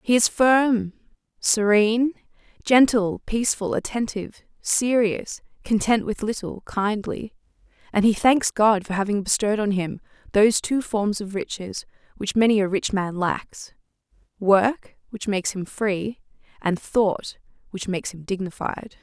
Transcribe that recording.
He is firm, serene, gentle, peaceful, attentive, serious, content with little, kindly, and he thanks God for having bestowed on him those two forms of riches which many a rich man lacks: work, which makes him free, and thought, which makes him dignified.